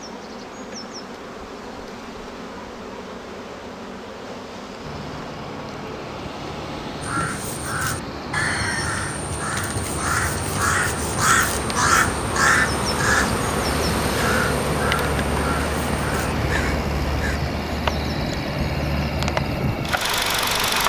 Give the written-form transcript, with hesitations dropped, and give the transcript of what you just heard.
(no speech)